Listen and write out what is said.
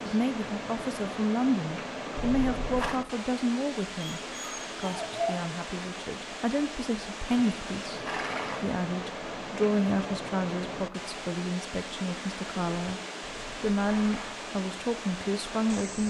Maybe that officer from London. He may have brought half a dozen more with him, gasped the unhappy Richard. I don't possess a penny piece, he added, drawing out his trousers pockets for the inspection of Mr. Carlyle. The man I was talking to swung open